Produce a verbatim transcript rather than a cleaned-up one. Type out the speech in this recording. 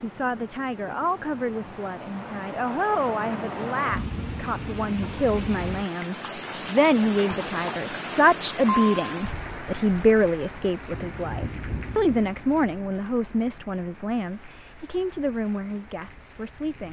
He saw the tiger all covered with blood and he cried, "Oh-ho, I have at last caught the one who kills my lambs." Then he gave the tiger such a beating that he barely escaped with his life. Early the next morning, when the host missed one of his lambs, he came to the room where his guests were sleeping.